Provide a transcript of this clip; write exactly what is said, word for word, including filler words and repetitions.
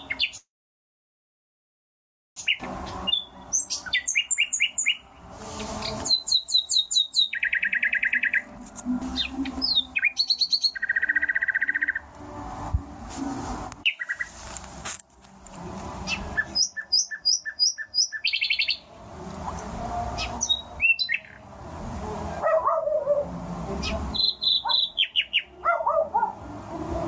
(no speech)